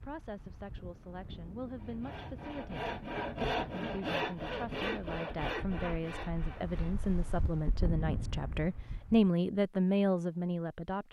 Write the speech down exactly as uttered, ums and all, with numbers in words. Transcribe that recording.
process of sexual selection will have been much facilitated. Conclusions can be trusted arrived at from various kinds of evidence in the supplement to the ninth chapter, namely that the males of many Lepidoptera